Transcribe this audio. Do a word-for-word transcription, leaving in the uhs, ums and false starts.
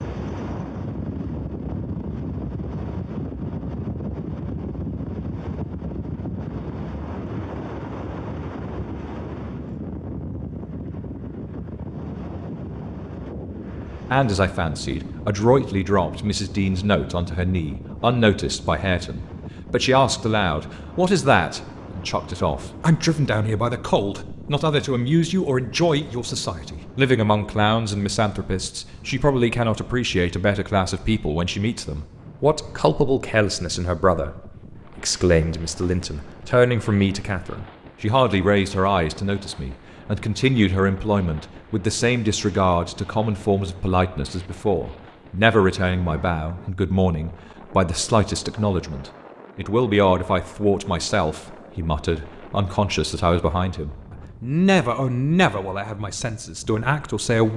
And as I fancied, adroitly dropped Missus Dean's note onto her knee, unnoticed by Hareton. But she asked aloud, "What is that?" and chucked it off. "I'm driven down here by the cold, not either to amuse you or enjoy your society." Living among clowns and misanthropists, she probably cannot appreciate a better class of people when she meets them. "What culpable carelessness in her brother!" exclaimed Mister Linton, turning from me to Catherine. She hardly raised her eyes to notice me, and continued her employment with the same disregard to common forms of politeness as before, never returning my bow and good morning by the slightest acknowledgement. "It will be odd if I thwart myself," he muttered, unconscious that I was behind him. "Never, oh never will I have my senses do an act or say a